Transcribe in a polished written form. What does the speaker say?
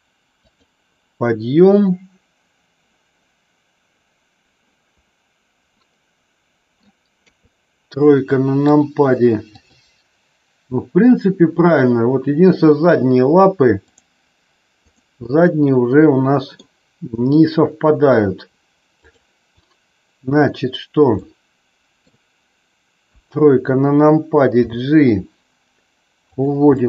подъем. Тройка на нампаде. Ну, в принципе, правильно. Вот единственное, задние лапы. Задние уже у нас не совпадают. Значит, что? Тройка на нампаде G. Уводим